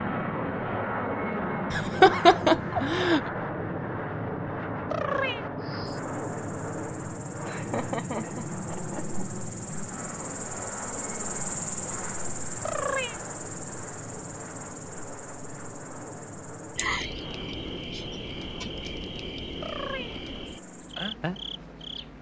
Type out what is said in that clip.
(no speech)